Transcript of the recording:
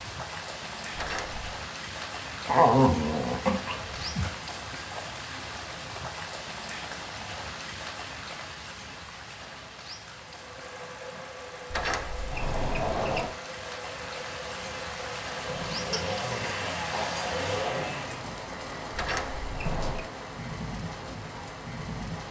(no speech)